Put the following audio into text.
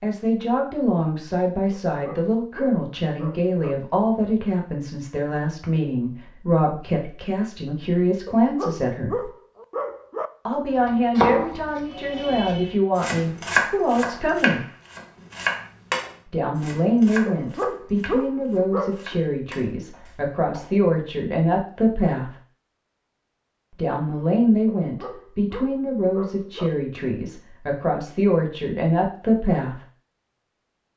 As they jogged along side by side, the Little Colonel chatting gaily of all that had happened since their last meeting, Rob kept casting curious glances at her. "I'll be on hand every time you turn around if you want me. Who all's coming?" Down the lane they went, between the rows of cherry trees, across the orchard and up the path. Down the lane they went, between the rows of cherry trees, across the orchard and up the path.